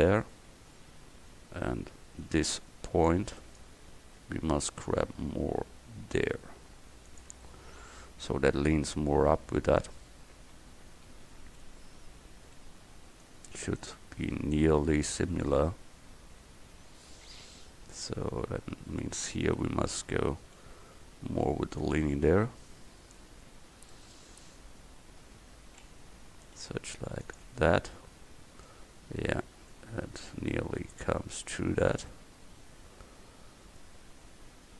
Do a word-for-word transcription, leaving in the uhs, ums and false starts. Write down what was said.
there, and this point we must grab more there, so that leans more up with that. Should be nearly similar. So that means here we must go more with the leaning there, such like that. Yeah, that nearly comes through that.